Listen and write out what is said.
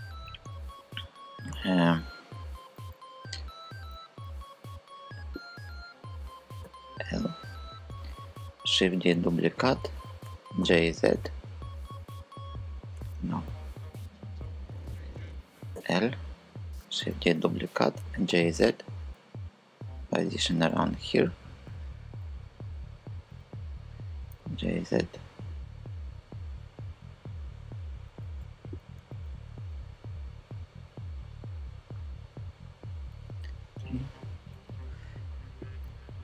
L, Shift-D duplicate, JZ, no, L, Shift-D duplicate, JZ, position around here, JZ,